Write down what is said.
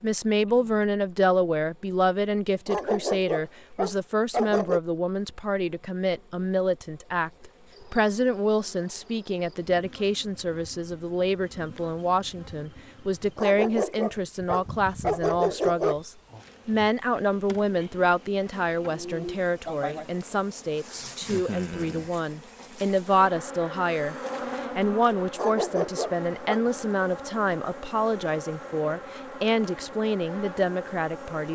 Miss Mabel Vernon of Delaware, beloved and gifted crusader, was the first member of the Woman's Party to commit a militant act. President Wilson, speaking at the dedication services of the Labor Temple in Washington, was declaring his interest in all classes and all struggles. Men outnumber women throughout the entire Western Territory, in some states 2 and 3 to 1, in Nevada still higher, and one which forced them to spend an endless amount of time apologizing for and explaining the Democratic Party's